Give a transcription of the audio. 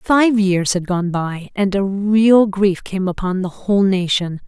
5 years had gone by, and a real grief came upon the whole nation.